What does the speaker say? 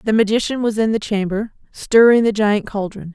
The magician was in the chamber, stirring the giant cauldron.